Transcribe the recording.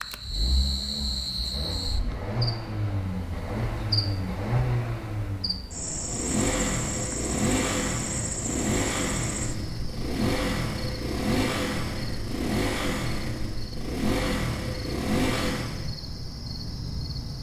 (no speech)